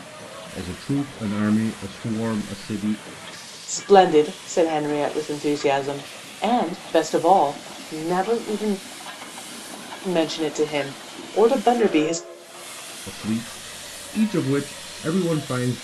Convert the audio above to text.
As a troop, an army, a swarm, a city. Splendid, said Henriette with enthusiasm. And, best of all, never even mention it to him, or to Bunderby, his... A fleet, each of which everyone finds